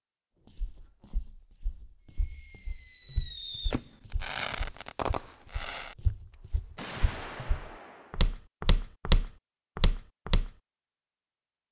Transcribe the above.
(no speech)